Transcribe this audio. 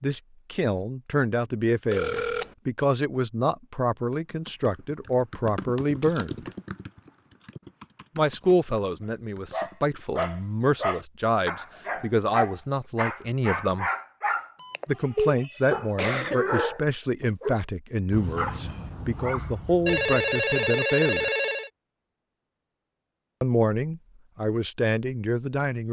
This kiln turned out to be a failure because it was not properly constructed or properly burned. My schoolfellows met me with spiteful and merciless jibes because I was not like any of them. The complaints that morning were especially emphatic and numerous because the whole breakfast had been a failure. One morning I was standing near the dining